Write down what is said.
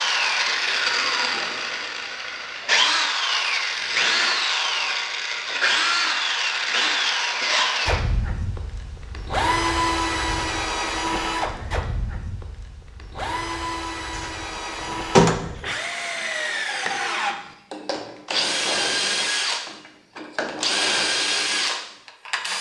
(no speech)